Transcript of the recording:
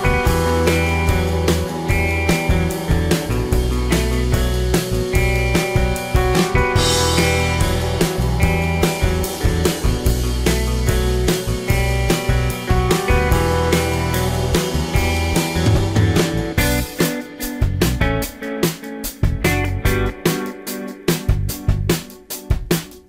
(no speech)